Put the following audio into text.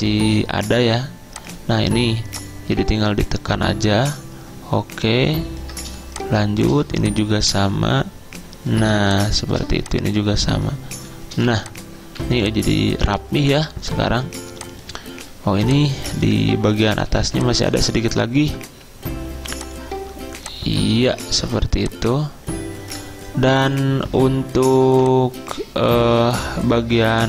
ada ya. Nah ini jadi tinggal ditekan aja. Oke, lanjut, ini juga sama. Nah seperti itu, ini juga sama. Nah ini jadi rapi ya sekarang. Oh ini di bagian atasnya masih ada sedikit lagi. Iya seperti itu. Dan untuk bagian